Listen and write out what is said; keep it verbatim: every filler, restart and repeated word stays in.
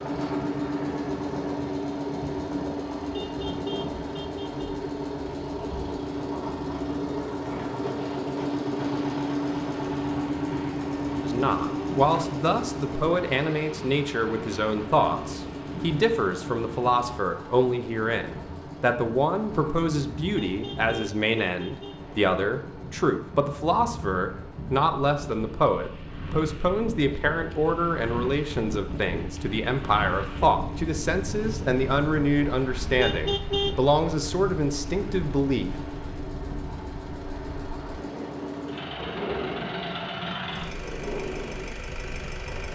Is not. Whilst thus the poet animates nature with his own thoughts, he differs from the philosopher only herein, that the one proposes beauty as his main end, the other truth. But the philosopher, not less than the poet, postpones the apparent order and relations of things to the empire of thought. To the senses and the unrenewed understanding belongs a sort of instinctive belief